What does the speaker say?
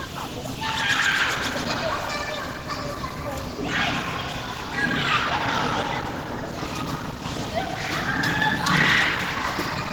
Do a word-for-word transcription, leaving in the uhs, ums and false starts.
(no speech)